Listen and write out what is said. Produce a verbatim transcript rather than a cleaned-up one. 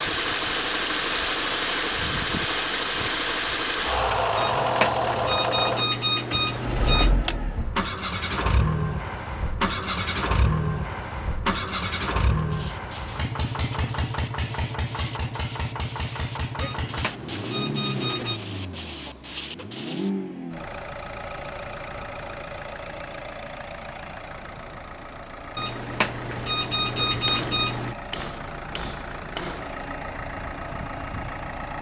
(no speech)